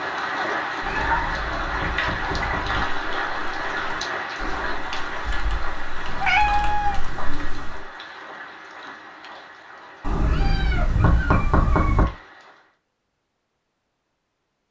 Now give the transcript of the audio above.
(no speech)